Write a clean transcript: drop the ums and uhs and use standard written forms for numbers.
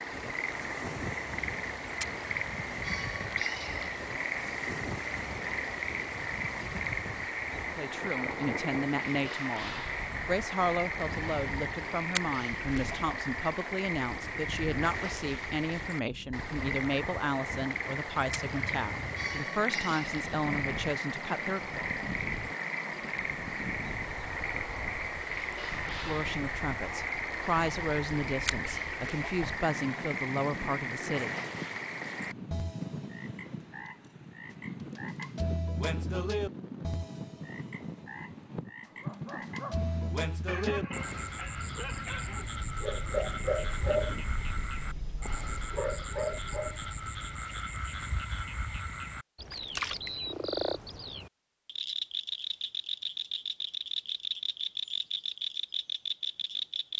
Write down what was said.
Play truant and attend the matinee tomorrow. Grace Harlow felt a load lifted from her mind when Miss Thompson publicly announced that she had not received any information from either Mabel Allison or the Pi Sigma Tau, for the first time since Eleanor had chosen to cut the flourishing of trumpets. Cries arose in the distance. A confused buzzing filled the lower part of the city. When's the lip? When's the lip?